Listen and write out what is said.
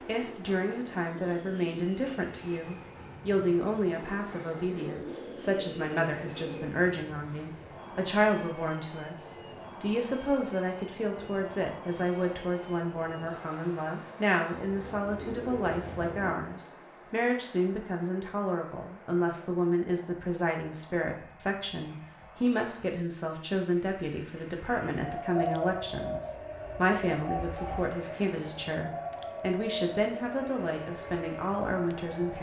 If, during the time that I have remained indifferent to you, yielding only a passive obedience, such as my mother has just been urging on me, a child were born to us, do you suppose that I could feel towards it as I would towards one born of our common love? Now, in the solitude of a life like ours, marriage soon becomes intolerable, unless the woman is the presiding spirit of affection. He must get himself chosen deputy for the department at the coming elections. My family would support his candidature, and we should then have the delight of spending all our winters in Paris.